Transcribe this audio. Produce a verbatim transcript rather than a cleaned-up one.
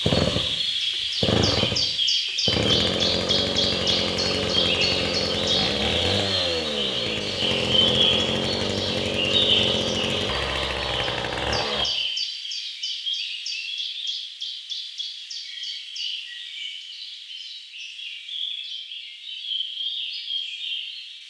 (no speech)